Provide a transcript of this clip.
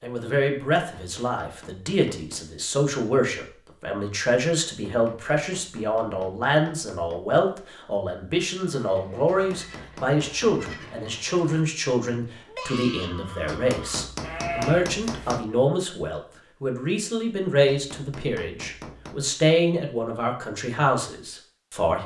and with the very breath of his life, the deities of his social worship, the family treasures to be held precious beyond all lands and all wealth, all ambitions and all glories, by his children and his children's children to the end of their race. A merchant of enormous wealth, who had recently been raised to the peerage, was staying at one of our country houses, for